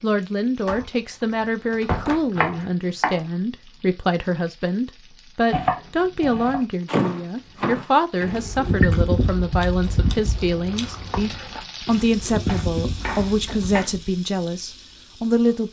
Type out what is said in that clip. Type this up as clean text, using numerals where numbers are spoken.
"Lord Lindore takes the matter very coolly, understand," replied her husband. "But don't be alarmed, dear Julia. Your father has suffered a little from the violence of his feelings." On the inseparable of which Cosette had been jealous, on the little